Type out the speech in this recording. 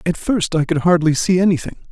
At first I could hardly see anything.